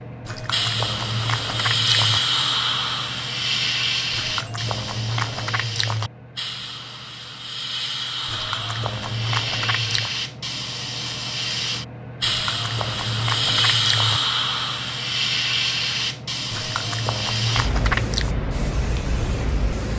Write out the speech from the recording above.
(no speech)